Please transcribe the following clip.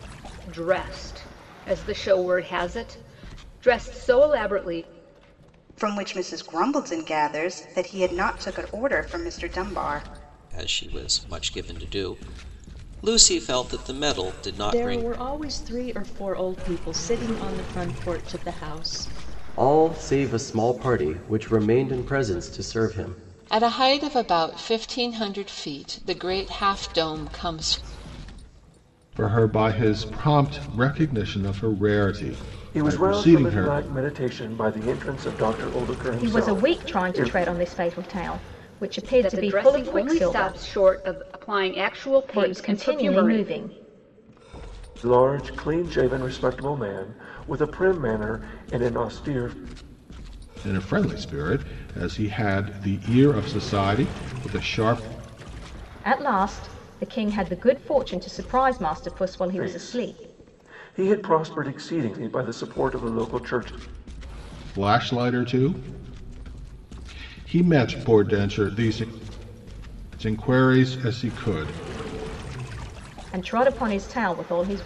dressed, as the show word has it, dressed so elaborately, from which Mrs. Grumbleton gathers that he had not took an order from Mr. Dunbar, as she was much given to do. Lucy felt that the medal did not bring... There were always 3 or 4 old people sitting on the front porch of the house. All save a small party which remained in presence to serve him. At a height of about 1,500 feet, the great half-dome comes for her by his prompt recognition of her rarity. He was roused from his night meditation by the entrance of Dr. Oldacre himself. He was a week trying to tread on this fatal tale, which appeared to be full of quicksilver. Stops short of applying actual paint. It was continually moving. Large, clean-shaven, respectable man with a prim manner and an austere in a friendly spirit, as he had the ear of society with a sharp... At last, the king had the good fortune to surprise Master Puss while he was asleep. He had prospered exceedingly by the support of the local church. Flashlight or 2? He met poor Densher these inquiries as he could, and trod upon his tail with all his